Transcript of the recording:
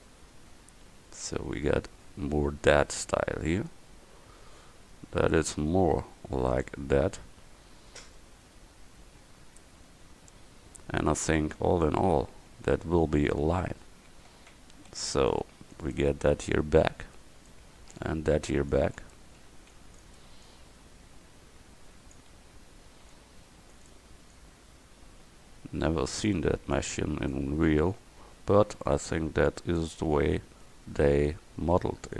So we got more that style here. That is more like that. And I think all in all that will be a line. So we get that here back and that here back. Never seen that machine in real, but I think that is the way they modeled it.